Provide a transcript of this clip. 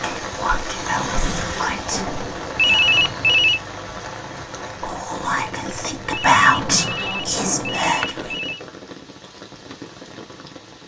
What else might be? All I can think about is murdering.